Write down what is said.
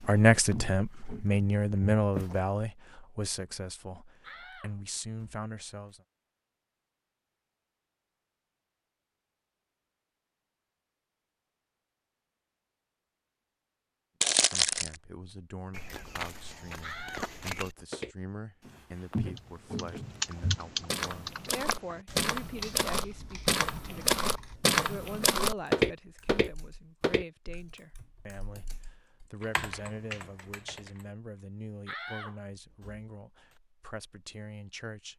Our next attempt, made near the middle of the valley, was successful, and we soon found ourselves camp. It was adorned with cloud streamer, and both the streamer and the peak were fleshed in the alpenstone. Therefore, he repeated Shaggy's speech to the king, who at once realized that his kingdom was in grave danger. Family, the representative of which is a member of the newly organized Wrangell Presbyterian Church,